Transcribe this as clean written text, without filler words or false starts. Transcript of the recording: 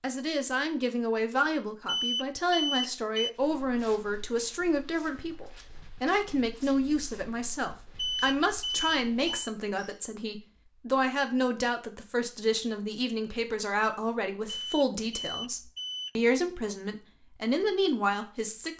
As it is, I'm giving away valuable copy by telling my story over and over to a string of different people, and I can make no use of it myself." "I must try and make something of it," said he, "though I have no doubt that the first edition of the evening papers are out already with full details." A year's imprisonment, and in the meanwhile his 6